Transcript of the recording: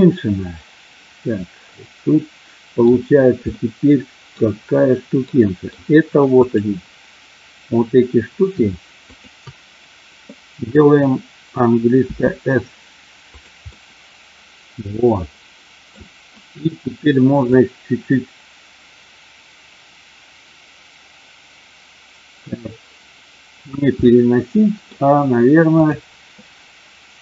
уменьшенная. Так, тут получается теперь какая штукенция. Это вот они. Вот эти штуки. Делаем английское S. Вот. И теперь можно их чуть-чуть не переносить, а, наверное,